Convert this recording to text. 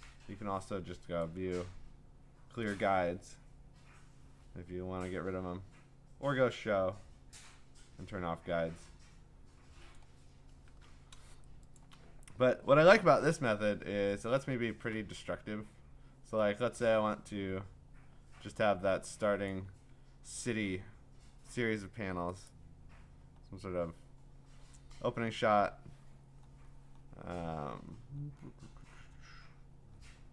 You can also just go view clear guides if you want to get rid of them, or go show and turn off guides. But what I like about this method is it lets me be pretty destructive. So like, let's say I want to just have that starting city series of panels, some sort of opening shot,